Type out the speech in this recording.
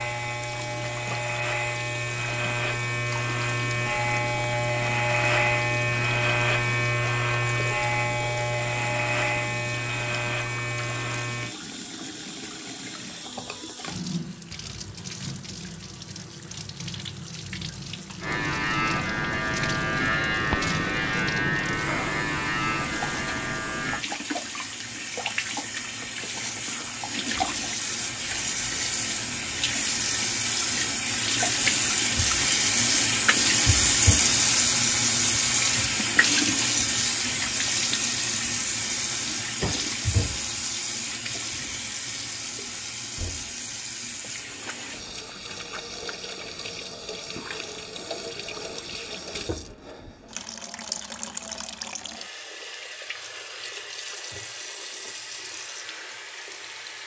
(no speech)